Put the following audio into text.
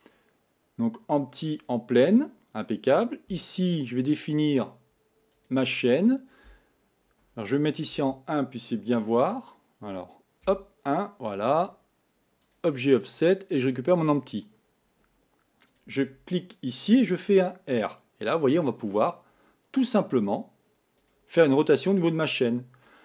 Donc en petit, en pleine, impeccable. Ici, je vais définir ma chaîne. Alors je vais mettre ici en 1, puis c'est bien voir. Alors, hop, 1, voilà. Objet offset, et je récupère mon empty. Je clique ici et je fais un R. Et là, vous voyez, on va pouvoir tout simplement faire une rotation au niveau de ma chaîne.